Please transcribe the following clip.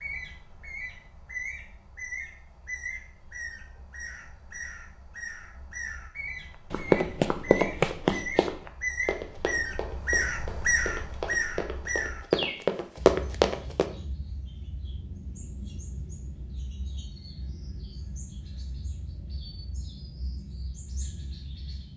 (no speech)